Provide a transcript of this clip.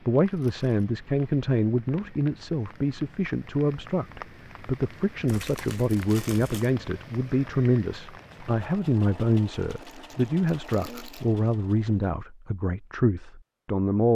The weight of the sand this can contain would not in itself be sufficient to obstruct, but the friction of such a body working up against it would be tremendous. I have it in my bones, sir, that you have struck, or rather reasoned out, a great truth on them all.